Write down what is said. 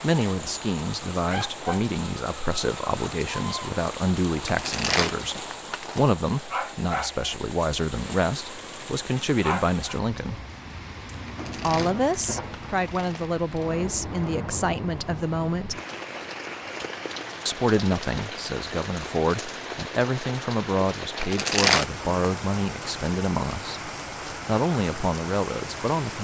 Many were the schemes devised for meeting these oppressive obligations without unduly taxing the voters. One of them, not especially wiser than the rest, was contributed by Mr. Lincoln. "All of us?" cried one of the little boys, in the excitement of the moment. "Exported nothing," says Governor Ford, "and everything from abroad was paid for by the borrowed money expended among us, not only upon the railroads, but on the